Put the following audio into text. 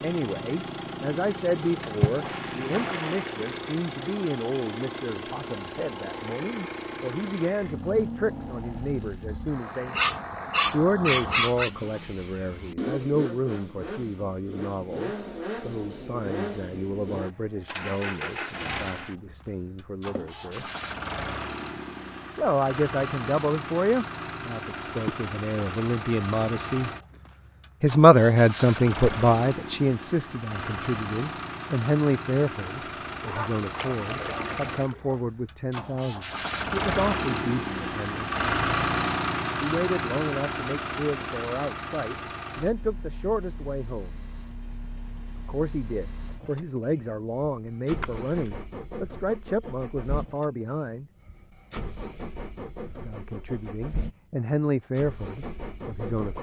Anyway, as I said before, the imp of mischief seemed to be in old Mr. Possum's head that morning, for he began to play tricks on his neighbors as soon as they... The ordinary small collection of rarities has no room for 3-volume novels. The science manual of our British dullness and crafty disdain for literature. Well, I guess I can double it for you. Moppet spoke with an air of Olympian modesty. His mother had something put by that she insisted on contributing, and Henley Fairford, of his own accord, had come forward with 10,000. It was awfully decent of Henley. He waited long enough to make sure that they were out of sight, and then took the shortest way home. Of course he did, for his legs are long and made for running, but Striped Chipmunk was not far behind. Contributing, and Henley Fairford, of his own accord,